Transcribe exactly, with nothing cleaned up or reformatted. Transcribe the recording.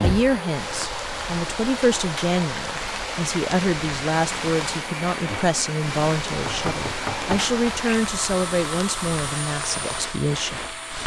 A year hence, on the twenty-first of January, as he uttered these last words he could not repress an involuntary shudder, I shall return to celebrate once more the Mass of Expiation.